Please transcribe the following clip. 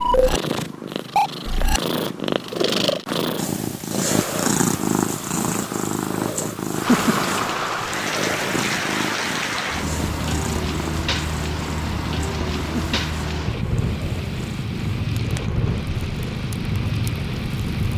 (no speech)